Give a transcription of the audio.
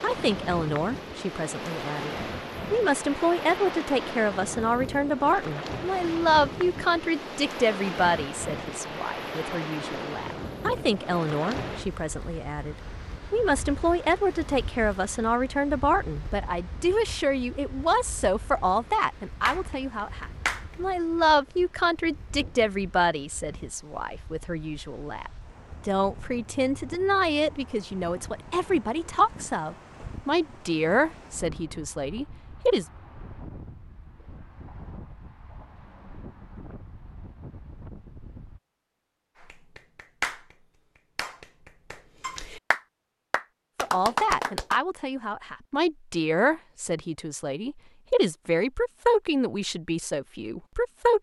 I think, Eleanor, she presently added, we must employ Edward to take care of us in our return to Barton. My love, you contradict everybody, said his wife with her usual laugh. I think, Eleanor, she presently added, we must employ Edward to take care of us in our return to Barton. But I do assure you it was so for all that, and I will tell you how it happened. My love, you contradict everybody, said his wife with her usual laugh. Don't pretend to deny it, because you know it's what everybody talks of. My dear, said he to his lady, it is... for all that, and I will tell you how it happened. My dear, said he to his lady, it is very provoking that we should be so few.